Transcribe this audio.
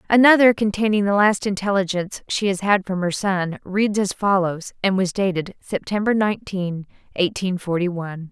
Another, containing the last intelligence she has had from her son, reads as follows and was dated September 19, 1841.